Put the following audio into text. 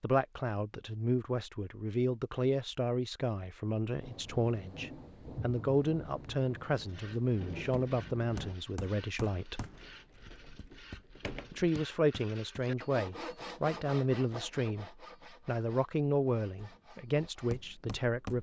The black cloud that had moved westward revealed the clear, starry sky from under its torn edge, and the golden upturned crescent of the moon shone above the mountains with a reddish light. The tree was floating in a strange way, right down the middle of the stream, neither rocking nor whirling, against which the Terek